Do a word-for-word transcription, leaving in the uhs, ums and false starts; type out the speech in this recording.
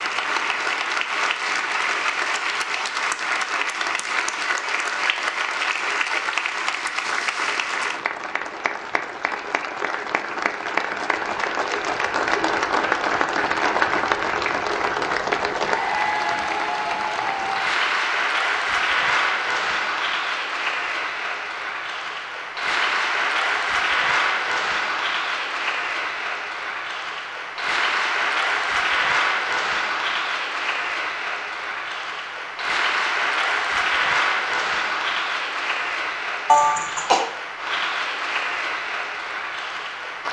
(no speech)